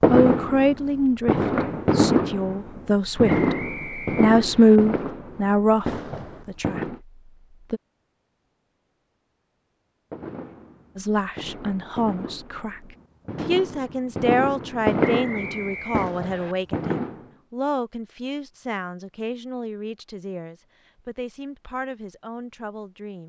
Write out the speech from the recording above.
O cradling drift, secure though swift, now smooth, now rough the track, the lash and harness crack. A few seconds Darrell tried vainly to recall what had awakened him. Low, confused sounds occasionally reached his ears, but they seemed part of his own troubled dream.